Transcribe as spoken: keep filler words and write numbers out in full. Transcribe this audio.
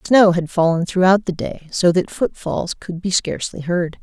Snow had fallen throughout the day, so that footfalls could be scarcely heard.